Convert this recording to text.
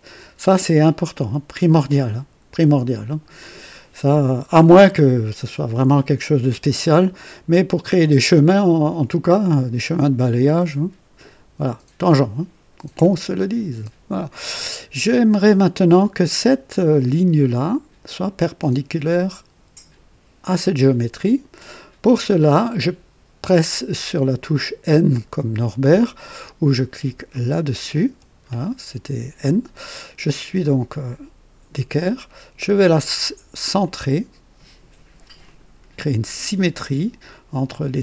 Ça, c'est important, hein, primordial. Hein, primordial hein. Ça, à moins que ce soit vraiment quelque chose de spécial, mais pour créer des chemins, en tout cas, des chemins de balayage, hein, voilà, tangent, hein, qu'on se le dise. Voilà. J'aimerais maintenant que cette ligne-là soit perpendiculaire à cette géométrie. Pour cela, je presse sur la touche N comme Norbert, ou je clique là-dessus. Voilà, c'était N. Je suis donc d'équerre. Je vais la centrer, créer une symétrie entre les